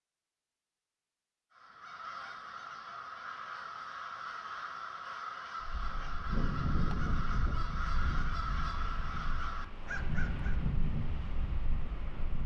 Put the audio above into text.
(no speech)